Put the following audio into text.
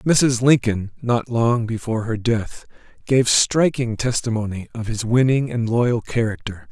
Mrs. Lincoln, not long before her death, gave striking testimony of his winning and loyal character.